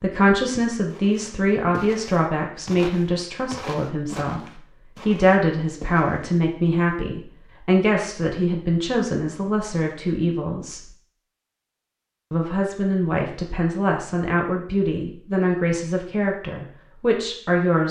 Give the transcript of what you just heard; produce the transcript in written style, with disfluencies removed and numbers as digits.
The consciousness of these 3 obvious drawbacks made him distrustful of himself. He doubted his power to make me happy, and guessed that he had been chosen as the lesser of 2 evils. The love of husband and wife depends less on outward beauty than on graces of character, which are yours